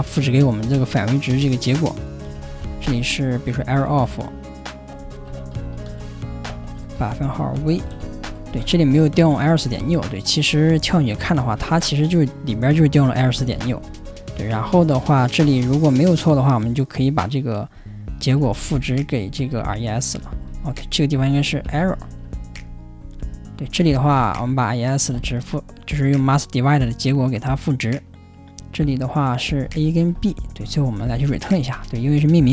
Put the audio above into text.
复制给我们这个返回值这个结果。这里是比如说 error of 把分号 v， 对，这里没有调用 else.new， 对，其实跳进去看的话，它其实就是里边就是调用了 else.new， 对，然后的话，这里如果没有错的话，我们就可以把这个结果赋值给这个 res 了。OK， 这个地方应该是 error。对，这里的话，我们把 res 的值就是用 mass divide 的结果给它赋值。这里的话是 a 跟 b， 对，最后我们来去 return 一下，对，因为是命名。